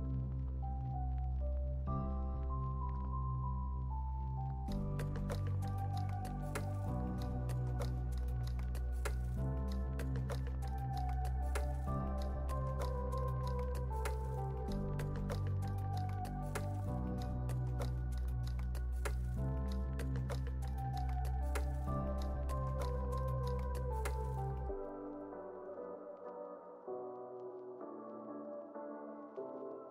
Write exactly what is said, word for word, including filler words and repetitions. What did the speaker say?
(no speech)